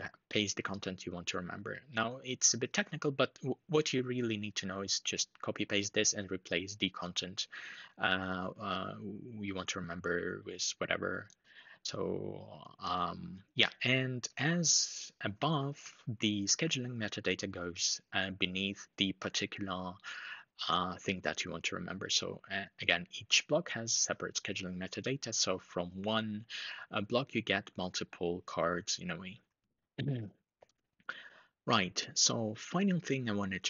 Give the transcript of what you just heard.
paste the content you want to remember. Now it's a bit technical, but what you really need to know is just copy paste this and replace the content you want to remember with whatever. So yeah, and as above, the scheduling metadata goes beneath the particular thing that you want to remember. So again, each block has separate scheduling metadata. So from one block, you get multiple cards in a way. Right. So final thing I wanted